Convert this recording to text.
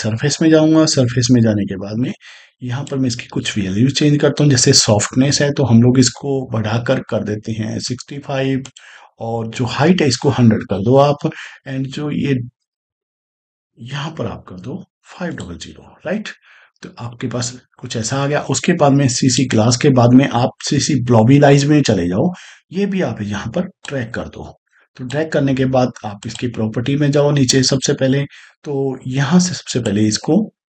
Surface में जाऊंगा। Surface में जाने के बाद में यहाँ पर मैं इसकी कुछ वैल्यू चेंज करता हूँ। जैसे सॉफ्टनेस है तो हम लोग इसको बढ़ाकर कर देते हैं 65 और जो हाइट है इसको 100 कर दो आप। एंड जो ये यहाँ पर आप कर दो 500, राइट। तो आपके पास कुछ ऐसा आ गया। उसके बाद में सीसी ग्लास के बाद में आप सीसी ब्लॉबी में चले जाओ। ये भी आप यहाँ पर ड्रैग कर दो। तो ड्रैग करने के बाद आप इसकी प्रॉपर्टी में जाओ नीचे सबसे पहले। तो यहाँ से सबसे पहले इसको